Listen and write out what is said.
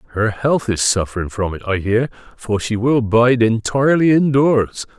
Her health is suffering from it, I hear, for she will bide entirely indoors,